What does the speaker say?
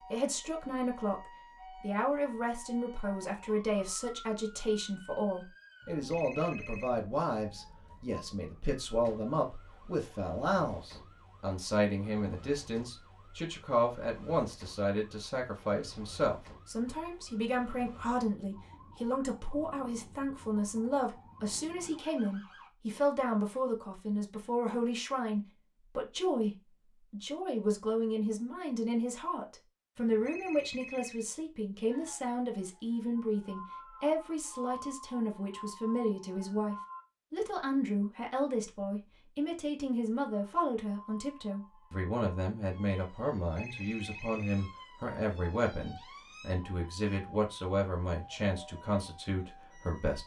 It had struck 9 o'clock, the hour of rest and repose after a day of such agitation for all. It is all done to provide wives, yes, may the pit swallow them up, with foul owls. On sighting him in the distance, Chichikov at once decided to sacrifice himself. Sometimes he began praying ardently. He longed to pour out his thankfulness and love. As soon as he came in, he fell down before the coffin as before a holy shrine. But joy was glowing in his mind and in his heart. From the room in which Nicholas was sleeping came the sound of his even breathing, every slightest tone of which was familiar to his wife. Little Andrew, her eldest boy, imitating his mother, followed her on tiptoe. Every one of them had made up her mind to use upon him her every weapon, and to exhibit whatsoever might chance to constitute her best